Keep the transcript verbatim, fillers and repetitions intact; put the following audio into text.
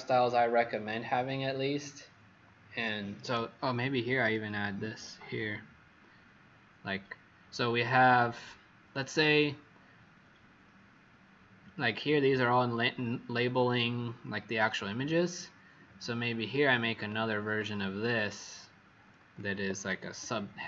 styles I recommend having at least. And so, oh, maybe here I even add this here. Like, so we have, let's say, like here, these are all in la labeling like the actual images. So maybe here I make another version of this that is like a subhead